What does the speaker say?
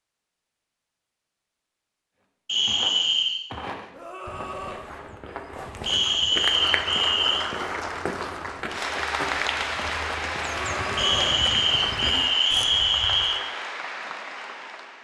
(no speech)